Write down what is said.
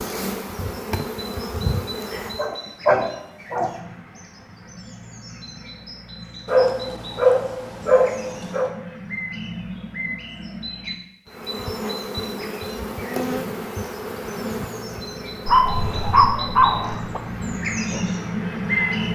(no speech)